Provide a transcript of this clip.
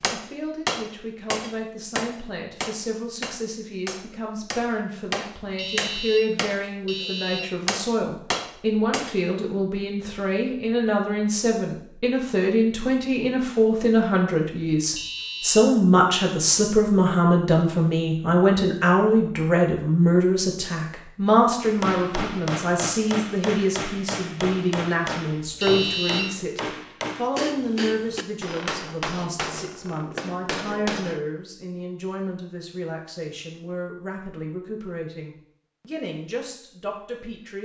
A field in which we cultivate the same plant for several successive years becomes barren for that plant in a period varying with the nature of the soil. In one field it will be in 3, in another in 7, in a third in 20, in a fourth in 100 years. So much had the slipper of Mohammed done for me, I went in hourly dread of a murderous attack. Mastering my repugnance, I seized the hideous piece of bleeding anatomy and strove to release it. Following the nervous vigilance of the past 6 months, my tired nerves, in the enjoyment of this relaxation, were rapidly recuperating. Beginning just Dr. Petrie